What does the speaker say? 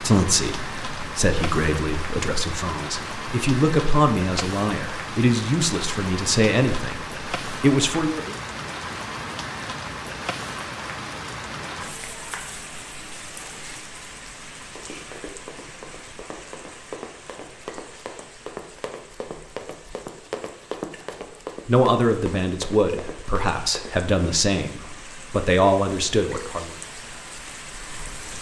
"Excellency," said he gravely, addressing Franz, "if you look upon me as a liar, it is useless for me to say anything. It was for your..." No other of the bandits would, perhaps, have done the same, but they all understood what Carlo